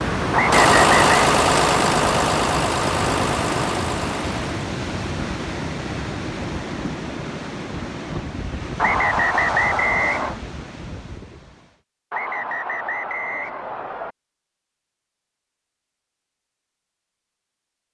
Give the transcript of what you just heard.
(no speech)